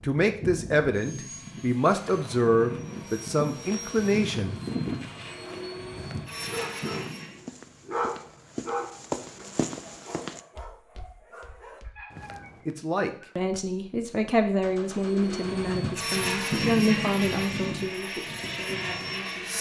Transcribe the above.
To make this evident, we must observe that some inclination it's like. Antony, his vocabulary was more limited than that of his friend. Young my father, I thought you